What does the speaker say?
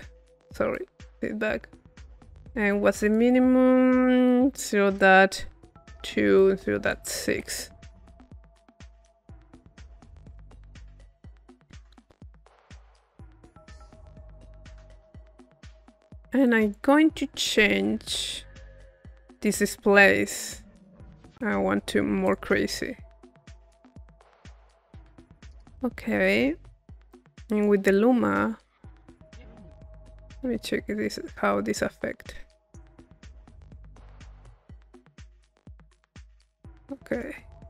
Sorry, feedback. And what's the minimum? 0.2, 0.6. And I'm going to change this displays. I want to more crazy. Okay. And with the Luma, let me check this, how this affects. Okay.